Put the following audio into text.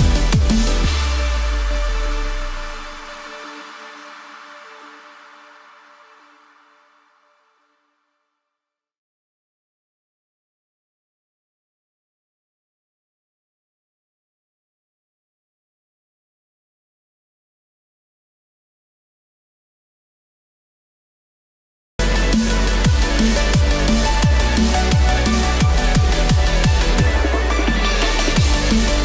(no speech)